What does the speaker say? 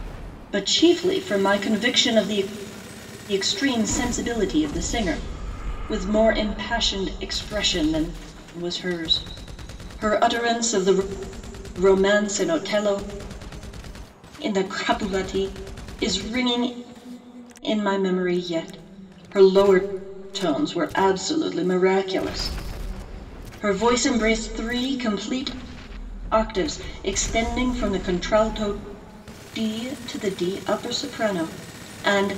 but chiefly from my conviction of the extreme sensibility of the singer, with more impassioned expression than was hers. Her utterance of the romance in Otello, in the Capuletti, is ringing in my memory yet. Her lower tones were absolutely miraculous. Her voice embraced 3 complete octaves, extending from the contralto D to the D upper soprano, and